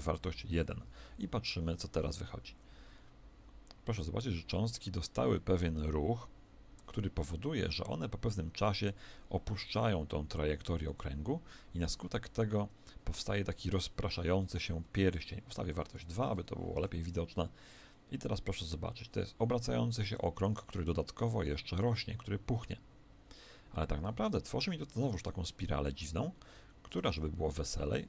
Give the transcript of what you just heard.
wartość 1 i patrzymy, co teraz wychodzi. Proszę zobaczyć, że cząstki dostały pewien ruch, który powoduje, że one po pewnym czasie opuszczają tą trajektorię okręgu i na skutek tego powstaje taki rozpraszający się pierścień. Ustawię wartość 2, aby to było lepiej widoczne. I teraz proszę zobaczyć, to jest obracający się okrąg, który dodatkowo jeszcze rośnie, który puchnie. Ale tak naprawdę tworzy mi to znowuż taką spiralę dziwną, która, żeby było weselej,